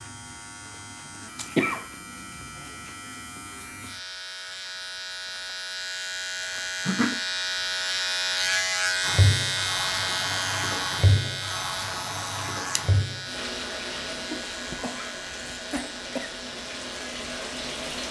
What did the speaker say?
(no speech)